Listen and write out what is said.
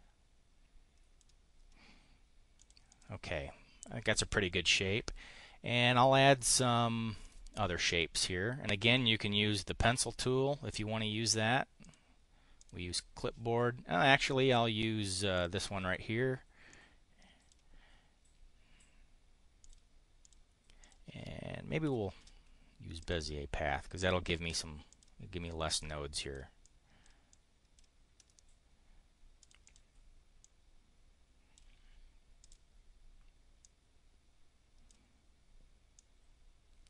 Okay, I think that's a pretty good shape. And I'll add some other shapes here. And again, you can use the pencil tool if you want to use that. We use clipboard. Actually, I'll use this one right here. And maybe we'll use Bezier path because that'll give me less nodes here.